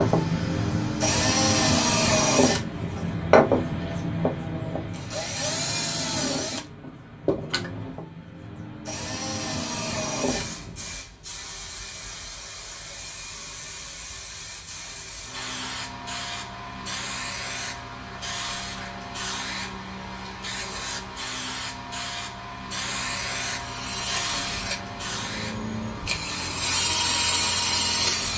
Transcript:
(no speech)